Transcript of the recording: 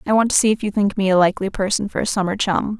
I want to see if you think me a likely person for a summer chum.